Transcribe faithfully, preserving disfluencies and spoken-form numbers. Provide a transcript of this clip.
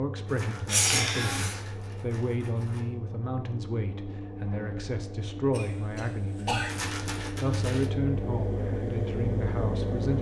Orcs bring They weighed on me with a mountain's weight, and their excess destroyed my agony beneath. Thus I returned home, and entering the house presented